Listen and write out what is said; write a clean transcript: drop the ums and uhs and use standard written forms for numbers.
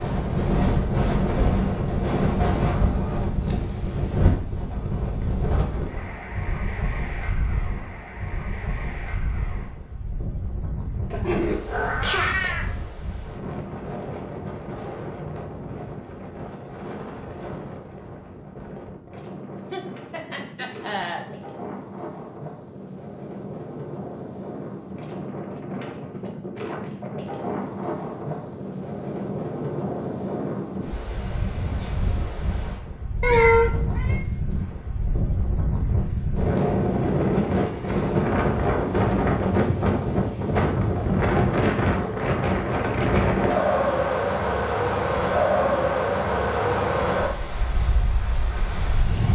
(no speech)